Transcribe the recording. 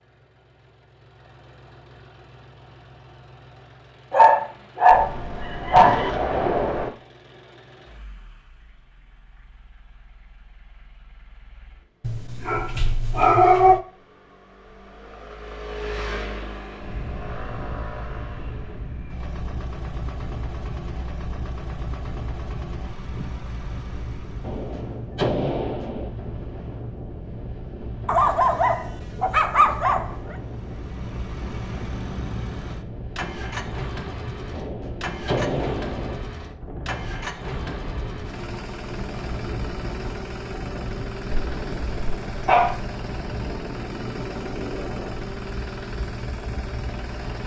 (no speech)